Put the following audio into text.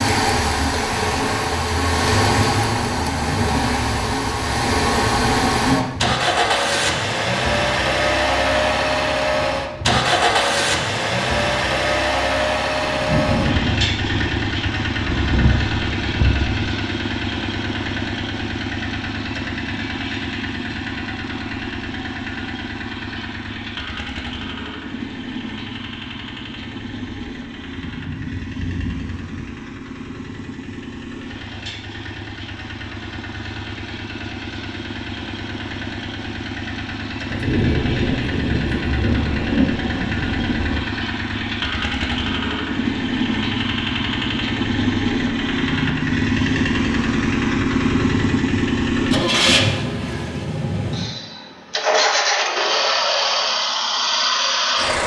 (no speech)